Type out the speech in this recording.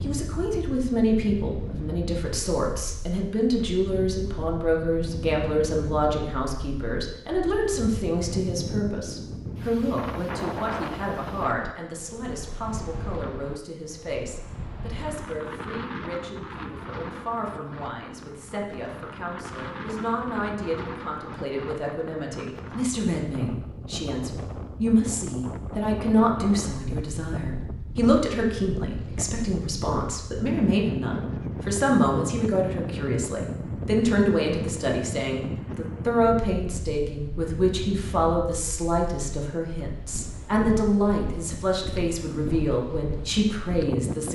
He was acquainted with many people of many different sorts, and had been to jewelers and pawnbrokers, gamblers and lodging housekeepers, and had learned some things to his purpose. Her look went to what he had of a heart, and the slightest possible color rose to his face. But Hesper, free, rich, and beautiful, and far from wise, with Sepia for counselor, was not an idea to be contemplated with equanimity. "Mr. Redmain," she answered, "you must see that I cannot do so at your desire." He looked at her keenly, expecting a response, but Mary made him none. For some moments he regarded her curiously, then turned away into the study, saying, the thorough painstaking with which he followed the slightest of her hints, and the delight his flushed face would reveal when she praised the